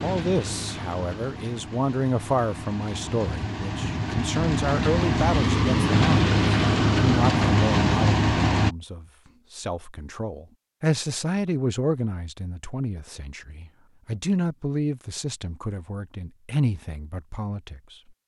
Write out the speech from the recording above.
All this, however, is wandering afar from my story, which concerns our early battles against the mountains, not the more modern problems of self-control. As society was organized in the 20th century, I do not believe the system could have worked in anything but politics.